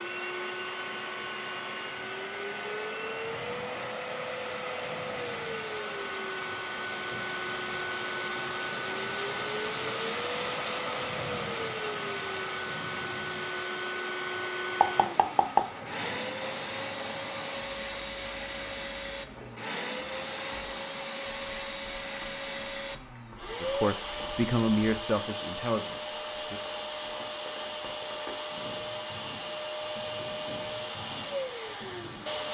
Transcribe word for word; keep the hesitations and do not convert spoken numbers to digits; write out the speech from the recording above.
Of course, become a mere selfish intelligence.